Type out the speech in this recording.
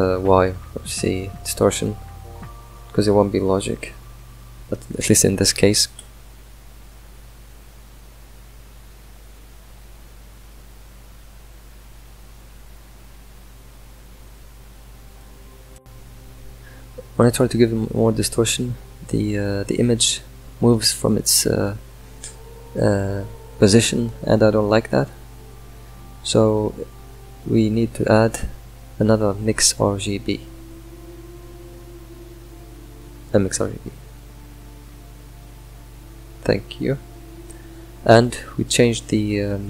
Why? See, distortion. Because it won't be logic. At least in this case. When I try to give it more distortion, the image moves from its position, and I don't like that. So we need to add another mix RGB. A mix RGB. Thank you. And we changed the